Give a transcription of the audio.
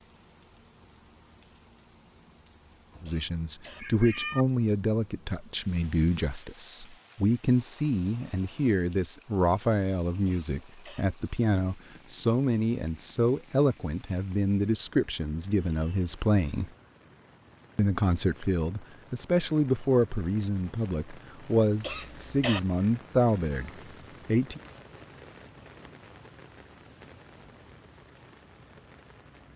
Positions to which only a delicate touch may do justice. We can see and hear this Raphael of music at the piano. So many and so eloquent have been the descriptions given of his playing. In the concert field, especially before a Parisian public, was Sigismund Thalberg, 18